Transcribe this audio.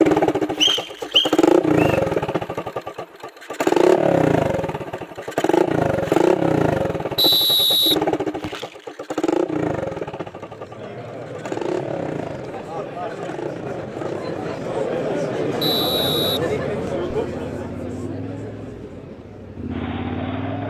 (no speech)